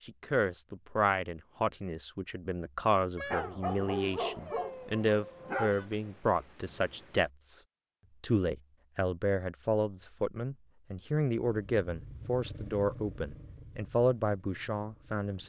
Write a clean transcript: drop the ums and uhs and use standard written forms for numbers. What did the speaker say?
She cursed the pride and haughtiness which had been the cause of her humiliation, and of her being brought to such depths. Too late. Albert had followed the footman, and hearing the order given, forced the door open, and followed by Beauchamp, found himself